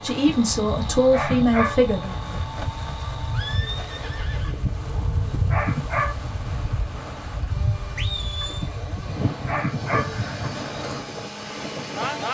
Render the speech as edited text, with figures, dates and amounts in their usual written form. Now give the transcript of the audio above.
She even saw a tall female figure there.